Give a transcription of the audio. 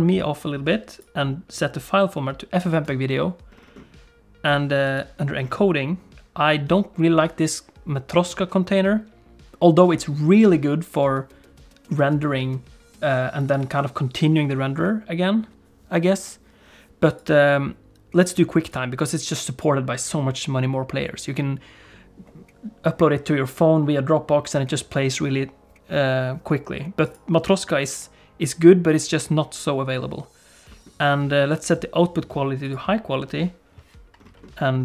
me off a little bit and set the file format to FFmpeg video. And under encoding, I don't really like this Matroska container, although it's really good for rendering and then kind of continuing the renderer again, I guess. But let's do QuickTime because it's just supported by so much many more players. You can upload it to your phone via Dropbox and it just plays really quickly. But Matroska is good, but it's just not so available. And let's set the output quality to high quality. And